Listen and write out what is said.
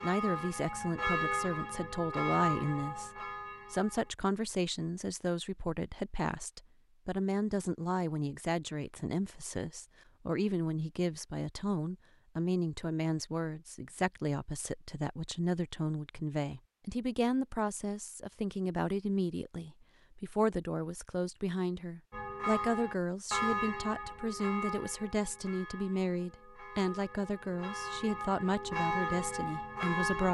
Neither of these excellent public servants had told a lie in this. Some such conversations as those reported had passed, but a man doesn't lie when he exaggerates an emphasis, or even when he gives by a tone a meaning to a man's words exactly opposite to that which another tone would convey. And he began the process of thinking about it immediately, before the door was closed behind her. Like other girls, she had been taught to presume that it was her destiny to be married, and like other girls, she had thought much about her destiny and was abroad.